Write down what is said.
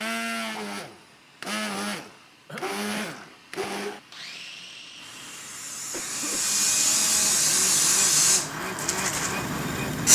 (no speech)